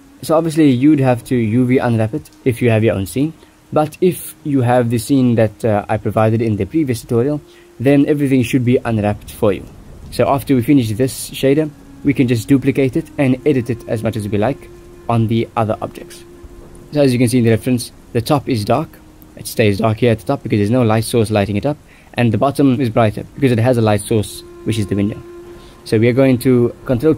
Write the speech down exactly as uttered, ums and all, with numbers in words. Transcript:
So obviously you'd have to U V unwrap it if you have your own scene, but if you have the scene that uh, I provided in the previous tutorial, then everything should be unwrapped for you. So after we finish this shader, we can just duplicate it and edit it as much as we like on the other objects. So as you can see in the reference, the top is dark. It stays dark here at the top because there's no light source lighting it up, and the bottom is brighter because it has a light source, which is the window. So we are going to Control